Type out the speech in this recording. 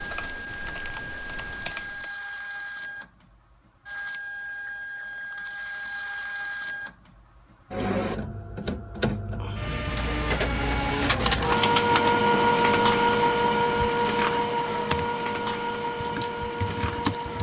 (no speech)